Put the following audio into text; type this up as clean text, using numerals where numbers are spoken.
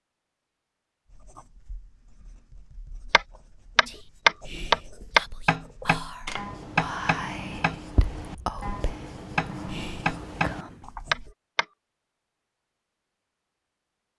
(no speech)